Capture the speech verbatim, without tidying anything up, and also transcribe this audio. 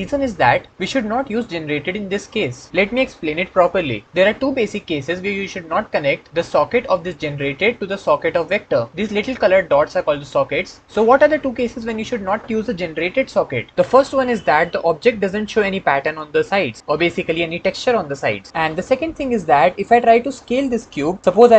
The reason is that we should not use generated in this case. Let me explain it properly. There are two basic cases where you should not connect the socket of this generated to the socket of vector. These little colored dots are called the sockets. So what are the two cases when you should not use a generated socket? The first one is that the object doesn't show any pattern on the sides, or basically any texture on the sides. And the second thing is that if I try to scale this cube, suppose I